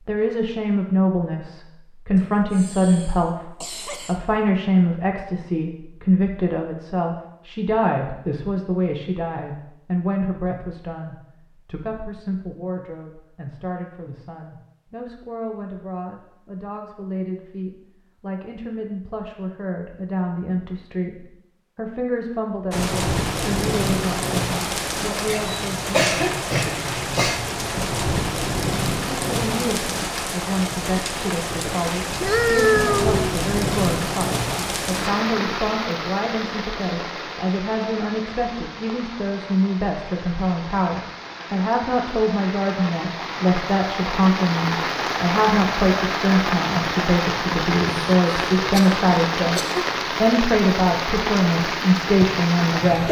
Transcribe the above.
There is a shame of nobleness, confronting sudden pelf, a finer shame of ecstasy, convicted of itself. She died, this was the way she died, and when her breath was done, took up her simple wardrobe and started for the sun. No squirrel went abroad, a dog's belated feet, like intermittent plush were heard adown the empty street. Her fingers fumbled at her wrist, her needle was not present, what railed as one of the best students were called it. The very floor of the college, but found her response as wide and sympathetic as it had been unexpected, even to those who knew best her compelling power. I have not told my garden yet, lest that should conquer me. I have not quite the strength now to break it to the view, though it's democratic though. Then prayed about preferment and state from one the rest.